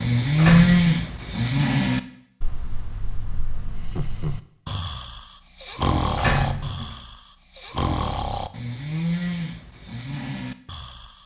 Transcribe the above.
(no speech)